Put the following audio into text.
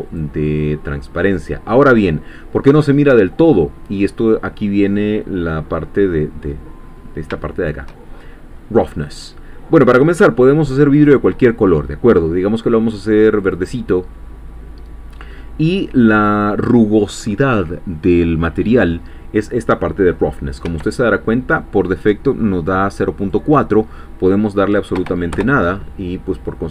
de transparencia. Ahora bien, ¿por qué no se mira del todo? Y esto aquí viene la parte de esta parte de acá. Roughness. Bueno, para comenzar podemos hacer vidrio de cualquier color, ¿de acuerdo? Digamos que lo vamos a hacer verdecito. Y la rugosidad del material es esta parte de roughness. Como usted se dará cuenta, por defecto nos da 0.4. Podemos darle absolutamente nada y pues por